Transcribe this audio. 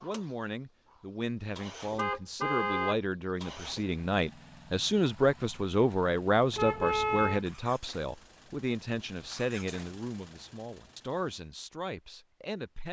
One morning, the wind having fallen considerably lighter during the preceding night, as soon as breakfast was over I roused up our square-headed topsail, with the intention of setting it in the room of the small one. Stars and stripes! And a